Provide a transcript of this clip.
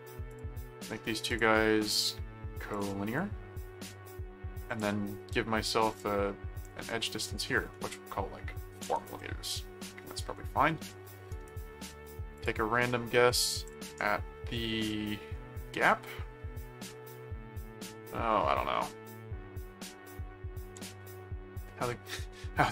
Make these two guys collinear. And then give myself an edge distance here, which we'll call like 4 millimeters. That's probably fine. Take a random guess at the gap. Oh, I don't know. How